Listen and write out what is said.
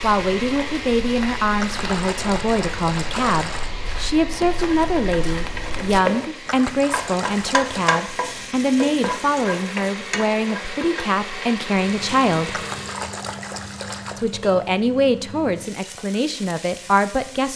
While waiting with her baby in her arms for the hotel boy to call her cab, she observed another lady, young and graceful, enter a cab, and a maid following her wearing a pretty cap and carrying a child. Which go any way towards an explanation of it are but guesses.